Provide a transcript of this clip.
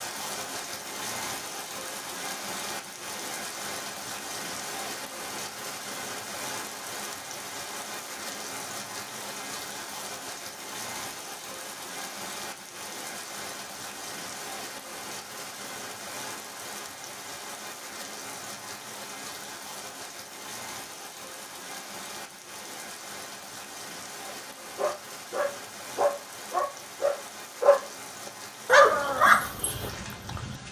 (no speech)